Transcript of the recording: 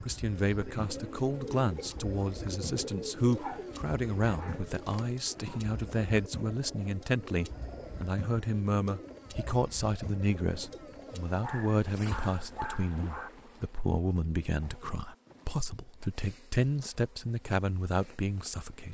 Christian Weber cast a cold glance towards his assistants, who, crowding around with their eyes sticking out of their heads, were listening intently, and I heard him murmur. He caught sight of the negress, and without a word having passed between them, the poor woman began to cry. Possible to take 10 steps in the cabin without being suffocated.